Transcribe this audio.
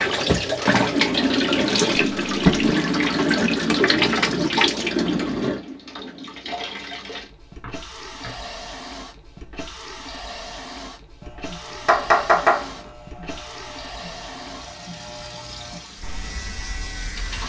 (no speech)